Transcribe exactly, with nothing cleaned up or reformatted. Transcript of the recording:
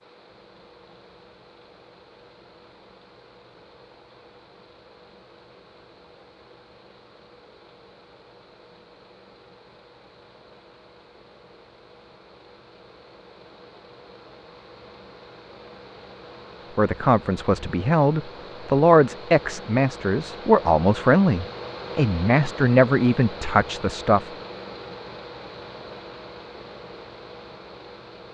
Where the conference was to be held, Villard's ex-masters were almost friendly. A master never even touched the stuff.